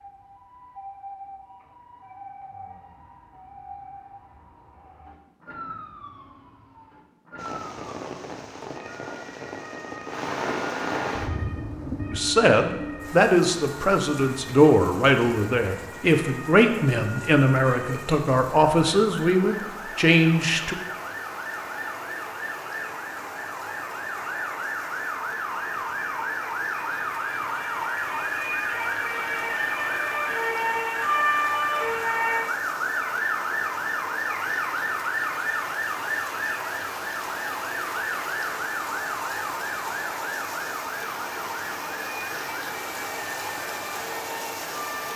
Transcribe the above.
Said, that is the president's door right over there. If great men in America took our offices, we would change to...